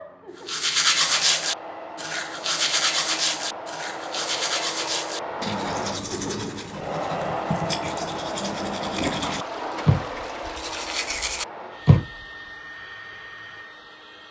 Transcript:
(no speech)